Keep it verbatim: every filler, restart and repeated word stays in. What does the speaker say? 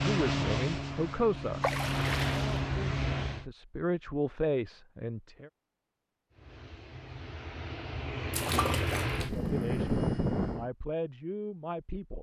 Who was named Hokosa, the spiritual face and terror. I pledge you, my people.